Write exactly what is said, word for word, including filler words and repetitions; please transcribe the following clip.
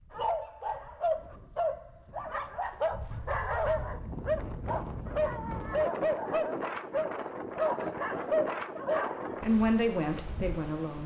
And when they went, they went alone.